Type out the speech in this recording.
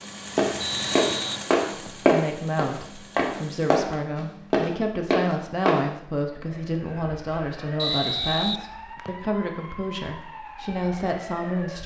I make him out," observed Spargo. "And he kept his silence now, I suppose, because he didn't want his daughters to know about his past?" She recovered her composure. She now sat sombre and